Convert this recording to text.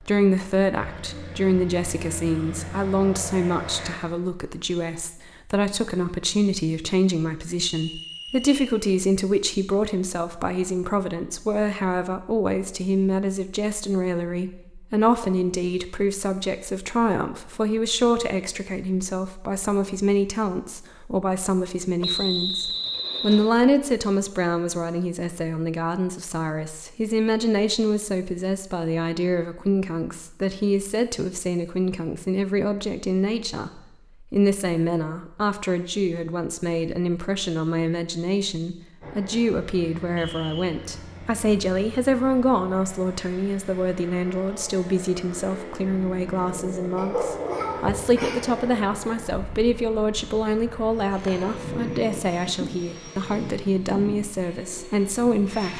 During the third act, during the Jessica scenes, I longed so much to have a look at the Jewess that I took an opportunity of changing my position. The difficulties into which he brought himself by his improvidence were, however, always to him matters of jest and raillery, and often indeed proved subjects of triumph, for he was sure to extricate himself by some of his many talents, or by some of his many friends. When the learned Sir Thomas Browne was writing his essay on the Gardens of Cyrus, his imagination was so possessed by the idea of a quincunx that he is said to have seen a quincunx in every object in nature. In the same manner, after a Jew had once made an impression on my imagination, a Jew appeared wherever I went. "I say, Jelly, has everyone gone?" asked Lord Tony, as the worthy landlord still busied himself clearing away glasses and mugs. "I sleep at the top of the house myself, but if your lordship will only call loudly enough, I dare say I shall hear." I hoped that he had done me a service, and so in fact